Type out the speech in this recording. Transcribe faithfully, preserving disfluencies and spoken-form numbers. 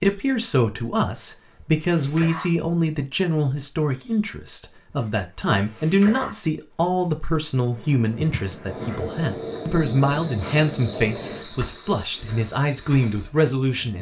It appears so to us because we see only the general historic interest of that time and do not see all the personal human interest that people had. The emperor's mild and handsome face was flushed and his eyes gleamed with resolution